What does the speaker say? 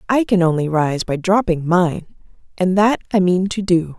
I can only rise by dropping mine, and that I mean to do.